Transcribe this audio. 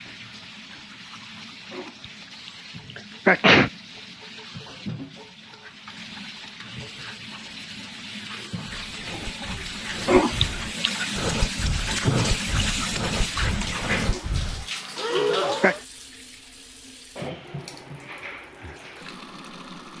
(no speech)